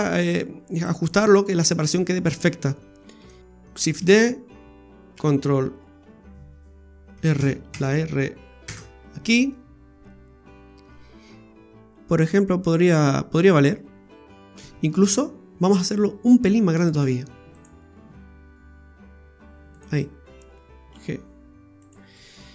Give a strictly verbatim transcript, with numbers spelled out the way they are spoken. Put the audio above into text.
eh, ajustarlo, que la separación quede perfecta. Shift D, Control R, la R aquí. Por ejemplo, podría, podría valer. Incluso vamos a hacerlo un pelín más grande todavía. Ahí. G.